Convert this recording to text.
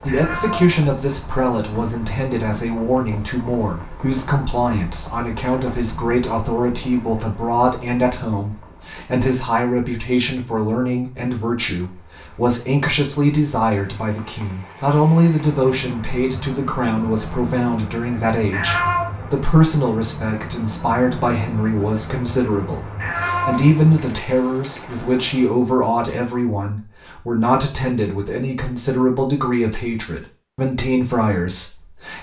The execution of this prelate was intended as a warning to more, whose compliance, on account of his great authority both abroad and at home, and his high reputation for learning and virtue, was anxiously desired by the king. Not only the devotion paid to the crown was profound during that age, the personal respect inspired by Henry was considerable, and even the terrors with which he overawed everyone were not attended with any considerable degree of hatred. 17 friars